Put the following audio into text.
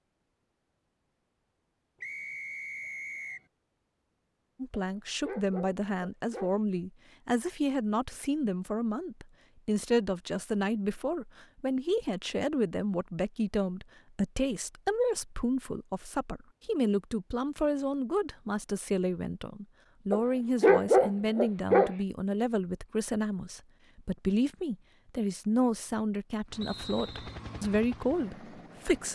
Plank shook them by the hand as warmly as if he had not seen them for a month, instead of just the night before, when he had shared with them what Becky termed a taste, a mere spoonful of supper. "He may look too plump for his own good," Master Sealy went on, lowering his voice and bending down to be on a level with Chris and Amos. "But believe me, there is no sounder captain afloat. It's very cold. Fix